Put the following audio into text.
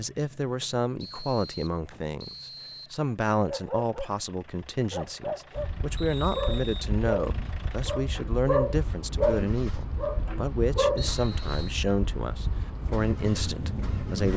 as if there were some equality among things, some balance in all possible contingencies, which we are not permitted to know, lest we should learn indifference to good and evil, but which is sometimes shown to us for an instant as a